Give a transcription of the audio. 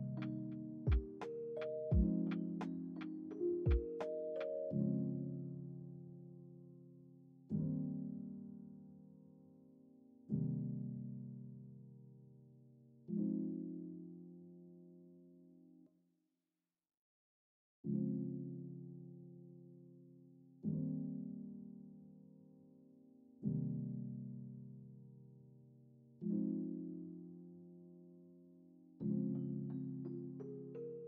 (no speech)